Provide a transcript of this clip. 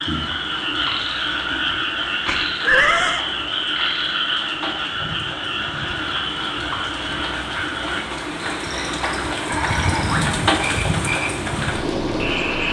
(no speech)